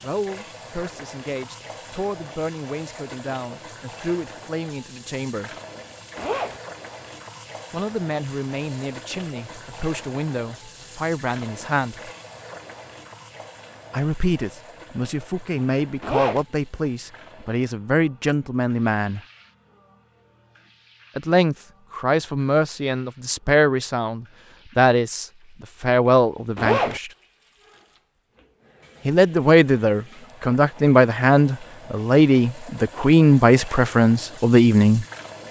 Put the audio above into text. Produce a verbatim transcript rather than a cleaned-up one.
Raoul, first disengaged, tore the burning wainscoting down and threw it flaming into the chamber. One of the men who remained near the chimney approached the window, a firebrand in his hand. "I repeat it, Monsieur Fouquet may be called what they please, but he is a very gentlemanly man." At length cries for mercy and of despair resound, that is, the farewell of the vanquished. He led the way thither, conducting by the hand a lady, the queen by his preference, of the evening.